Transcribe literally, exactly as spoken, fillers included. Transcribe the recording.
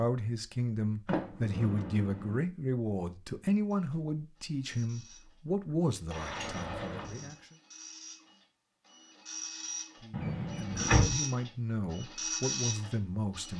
about his kingdom, that he would give a great reward to anyone who would teach him what was the right time for every action, and how he might know what was the most important.